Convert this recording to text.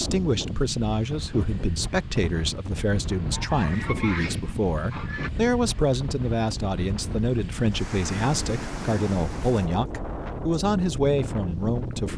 distinguished personages who had been spectators of the fair student's triumph a few weeks before, there was present in the vast audience the noted French ecclesiastic, Cardinal Polignac, who was on his way from Rome to